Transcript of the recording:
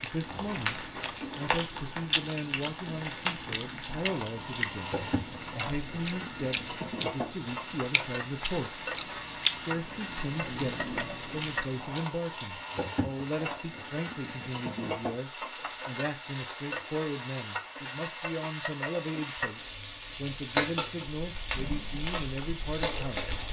This moment, Athos perceived a man walking on the seashore parallel to the deck, and hastening his steps as if to reach the other side of the port. Scarcely 20 steps from the place of embarking. "Oh, let us speak frankly," continued Louvieres, "and act in a straightforward manner. It must be on some elevated place, whence a given signal may be seen in every part of Paris.